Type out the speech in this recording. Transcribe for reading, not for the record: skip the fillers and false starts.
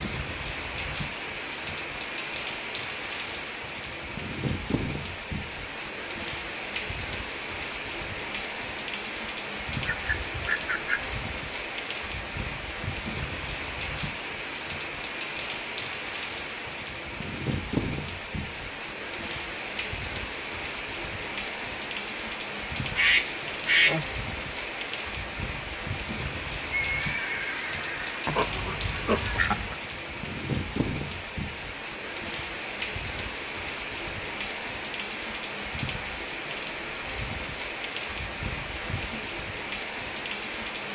(no speech)